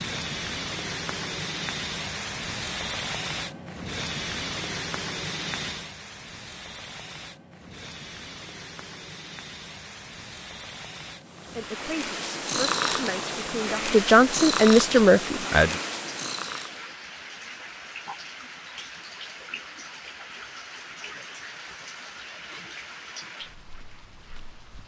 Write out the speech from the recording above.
An acquaintance first commenced between Dr. Johnson and Mr. Murphy.